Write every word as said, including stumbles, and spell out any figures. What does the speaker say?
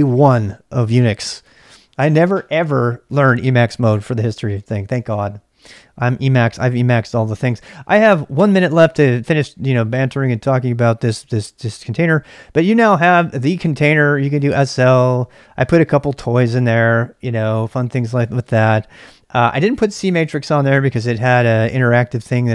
one of Unix. I never ever learned Emacs mode for the history thing. Thank God. I'm Emacs. I've Emacsed all the things. I have one minute left to finish, you know, bantering and talking about this this this container. But you now have the container. You can do S L. I put a couple toys in there. You know, fun things like with that. Uh, I didn't put C matrix on there because it had an interactive thing that